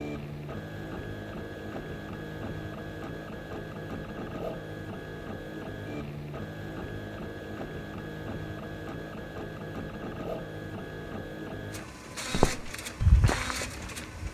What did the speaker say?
(no speech)